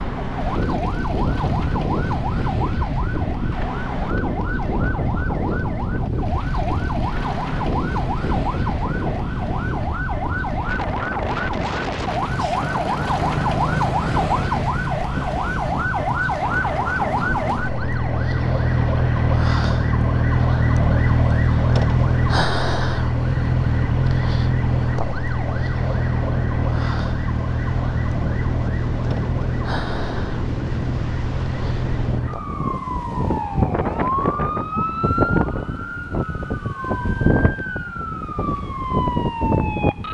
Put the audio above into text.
(no speech)